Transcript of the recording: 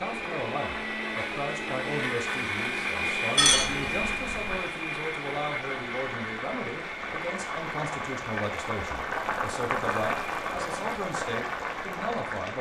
South Carolina, apprised by odious duties and sworn that the injustice of her refusal to allow her the ordinary remedy against unconstitutional legislation, asserted the right, as a sovereign state, to nullify the